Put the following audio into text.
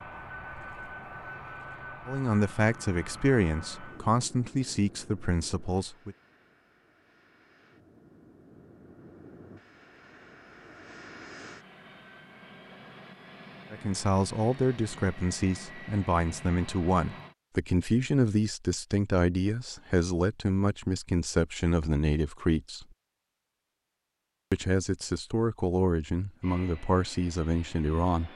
Dwelling on the facts of experience, constantly seeks the principles which reconciles all their discrepancies and binds them into one. The confusion of these distinct ideas has led to much misconception of the native Cretes, which has its historical origin among the Parsis of ancient Iran.